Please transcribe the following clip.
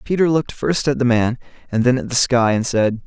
Peter looked first at the man and then at the sky and said,